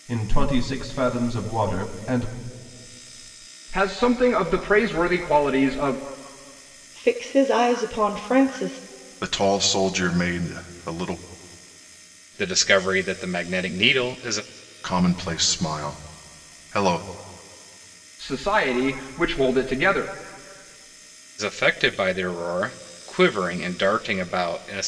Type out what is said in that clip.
in 26 fathoms of water, and has something of the praiseworthy qualities of... Fix his eyes upon Francis. The tall soldier made a little... The discovery that the magnetic needle is a... commonplace smile. Hello. Society, which hold it together, is affected by the aurora, quivering and darting about in a